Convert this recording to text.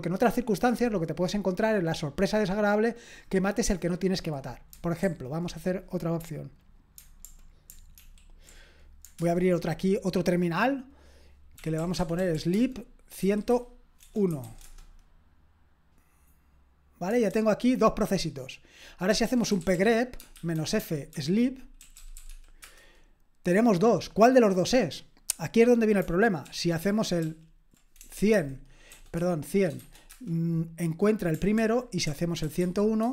Que en otras circunstancias lo que te puedes encontrar es la sorpresa desagradable que mates el que no tienes que matar. Por ejemplo, vamos a hacer otra opción. Voy a abrir aquí otro terminal que le vamos a poner sleep 101. ¿Vale? Ya tengo aquí dos procesitos. Ahora si hacemos un pgrep -f sleep, tenemos dos. ¿Cuál de los dos es? Aquí es donde viene el problema. Si hacemos el 100 encuentra el primero, y si hacemos el 101